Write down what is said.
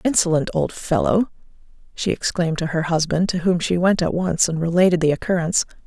"Insolent old fellow!" she exclaimed to her husband, to whom she went at once and related the occurrence.